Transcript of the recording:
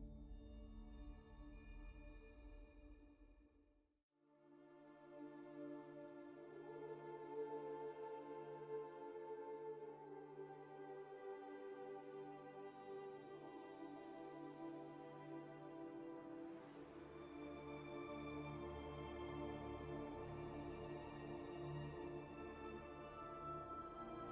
(no speech)